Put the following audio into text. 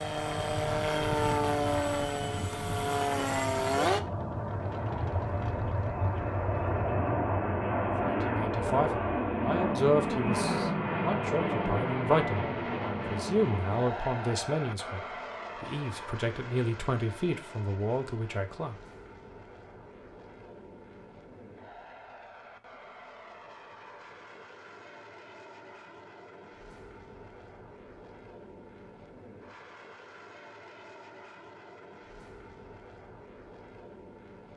I observed he was much occupied in writing. I presume now upon this manuscript. The eaves projected nearly 20 feet from the wall to which I clung.